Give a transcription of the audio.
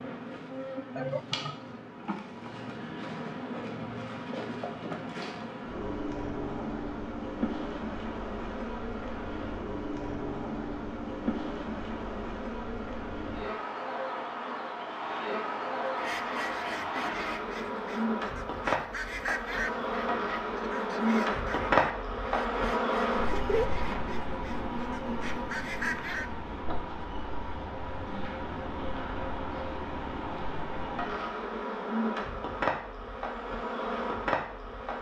(no speech)